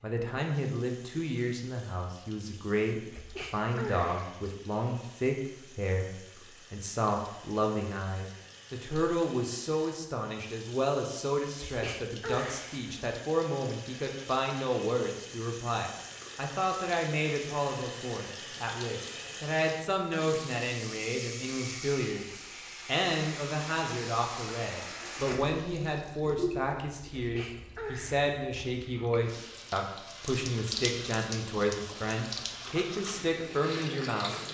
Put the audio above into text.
By the time he had lived 2 years in the house he was a great, fine dog, with long thick hair and soft, loving eyes. The turtle was so astonished as well as so distressed at the duck's speech that for a moment he could find no words to reply. "I thought that I made a tolerable course, at whist, that I had some notion at any rate of English billiards, and of a hazard off the red." But when he had forced back his tears, he said in a shaky voice, pushing the stick gently towards his friend, "Take this stick firmly in your mouth.